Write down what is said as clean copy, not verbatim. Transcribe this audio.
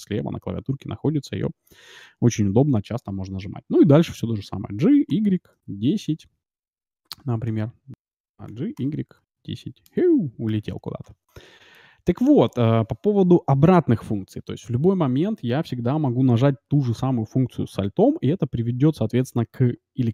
слева на клавиатурке находится, ее очень удобно, часто можно нажимать. Ну и дальше все то же самое. G, Y, 10, например. G, Y, 10. Улетел куда-то. Так вот, по поводу обратных функций. То есть в любой момент я всегда могу нажать ту же самую функцию с альтом, и это приведет, соответственно, или